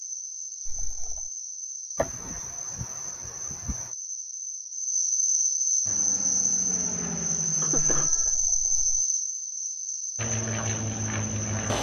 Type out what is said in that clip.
(no speech)